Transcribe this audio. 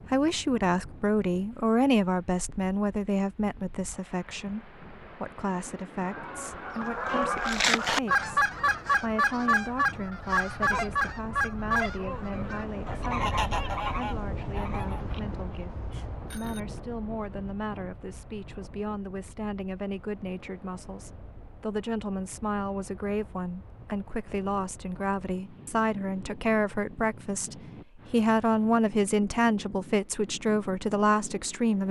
I wish you would ask Brody, or any of our best men, whether they have met with this affection, what class it affects, and what course it usually takes. My Italian doctor implies that it is the passing malady of men highly excited, and largely endowed with mental gifts. The manner still more than the matter of this speech was beyond the withstanding of any good-natured muscles, though the gentleman's smile was a grave one, and quickly lost in gravity. Beside her and took care of her at breakfast. He had on one of his intangible fits which drove her to the last extreme of